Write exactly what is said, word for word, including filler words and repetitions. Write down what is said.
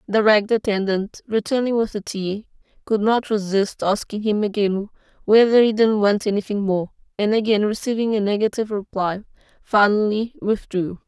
The ragged attendant, returning with the tea, could not resist asking him again whether he didn't want anything more, and again receiving a negative reply, finally withdrew.